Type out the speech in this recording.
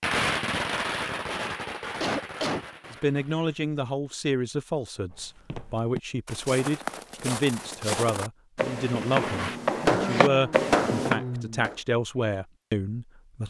has been acknowledging the whole series of falsehoods by which she convinced her brother that he did not love her, that she were, in fact, attached elsewhere. That